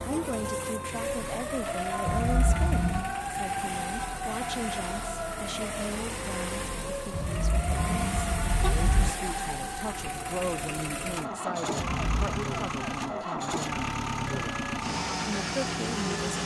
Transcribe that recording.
I'm going to keep track of everything I earn and spend, said Timon, watching Jess as she hurried down the cookies with her hands. The interspeech had a touch of glow when he became excited, but recovered when it calmed down. And the cookie he was